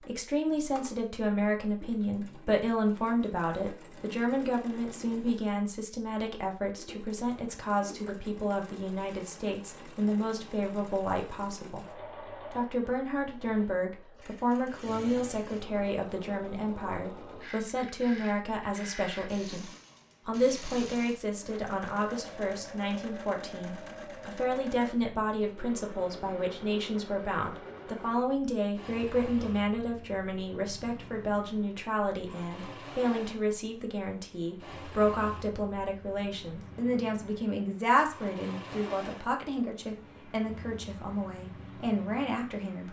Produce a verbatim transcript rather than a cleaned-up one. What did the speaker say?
Extremely sensitive to American opinion, but ill-informed about it, the German government soon began systematic efforts to present its cause to the people of the United States in the most favorable light possible. Doctor Bernhard Dernburg, a former colonial secretary of the German Empire, was sent to America as a special agent. On this point there existed, on August first, nineteen fourteen, a fairly definite body of principles by which nations were bound. The following day, Great Britain demanded of Germany respect for Belgian neutrality and, failing to receive the guarantee, broke off diplomatic relations. Then the damsel became exasperated and threw both a pocket handkerchief and the kerchief on the way, and ran after Hindenburg.